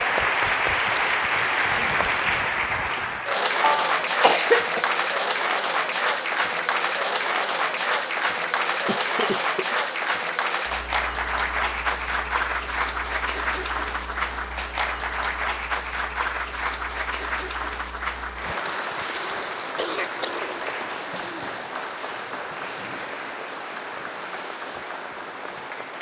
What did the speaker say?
(no speech)